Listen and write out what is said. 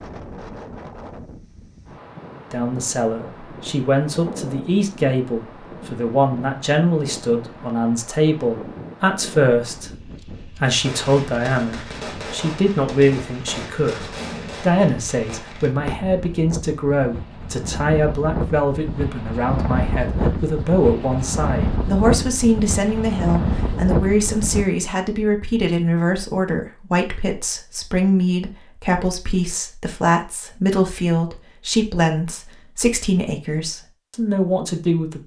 Down the cellar, she went up to the east gable, for the one that generally stood on Anne's table. At first, as she told Diana, she did not really think she could. Diana says, when my hair begins to grow, to tie a black velvet ribbon around my head with a bow at one side. The horse was seen descending the hill, and the wearisome series had to be repeated in reverse order. White Pits, Spring Mead, Capel's Peace, The Flats, Middlefield, Sheeplands, 16 acres. Didn't know what to do with the